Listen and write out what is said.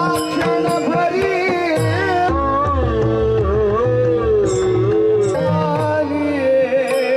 (no speech)